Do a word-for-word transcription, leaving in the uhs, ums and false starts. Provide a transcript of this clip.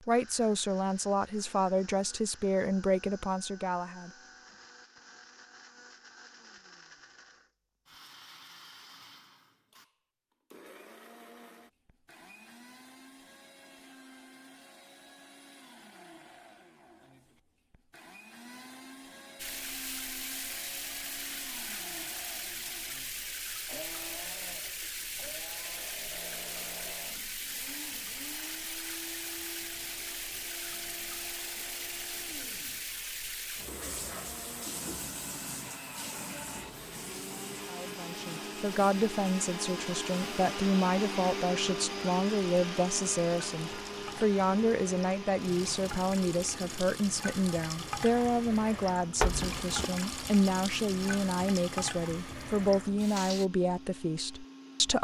Right so Sir Launcelot his father dressed his spear and brake it upon Sir Galahad. For God defend, said Sir Tristram, that through my default thou shouldst longer live thus a Saracen. For yonder is a knight that ye, Sir Palomides, have hurt and smitten down. Thereof am I glad, said Sir Tristram, and now shall ye and I make us ready, for both ye and I will be at the feast. To